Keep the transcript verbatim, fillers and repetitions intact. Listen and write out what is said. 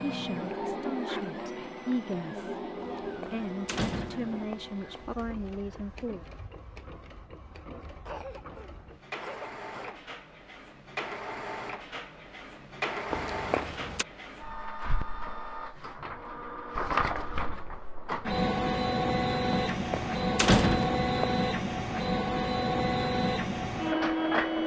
He showed astonishment, eagerness, and a determination which finally led him forward.